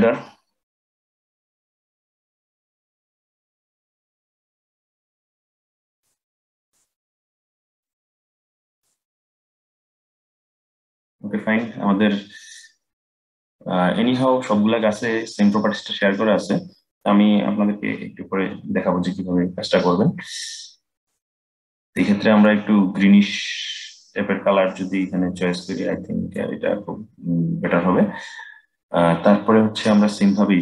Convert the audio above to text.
Okay fine, আমাদের anyhow সবগুলা গাছে সেম প্রপার্টিসটা শেয়ার করা আছে। আমি আপনাদেরকে একটু পরে দেখাবো যে কিভাবে কাজটা করবেন। এই ক্ষেত্রে আমরা একটু গ্রিনিশ টাইপের কালার যদি এখানে চয়েস করি, আই থিঙ্ক এটা খুব বেটার হবে। তারপরে হচ্ছে আমরা সেম ভাবে